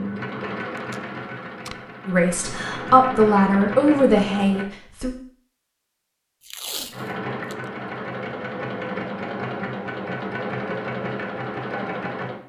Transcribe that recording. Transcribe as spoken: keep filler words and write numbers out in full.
Raced up the ladder, over the hay, through.